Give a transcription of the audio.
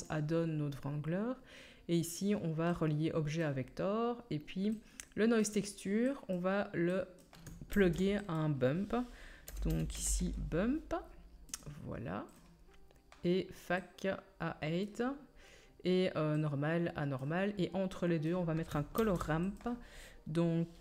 adonne notre Wrangler. Et ici, on va relier objet à vector. Et puis, le noise texture, on va le plugger à un bump. Donc ici, bump. Voilà. Et fac à 8. Et normal à normal. Et entre les deux, on va mettre un color ramp. Donc